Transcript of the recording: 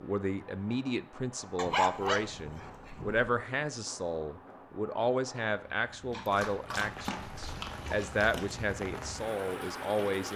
or the immediate principle of operation, whatever has a soul would always have actual vital actions, as that which has a soul is always